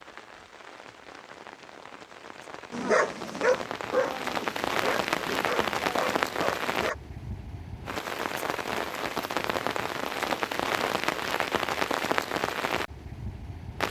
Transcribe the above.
(no speech)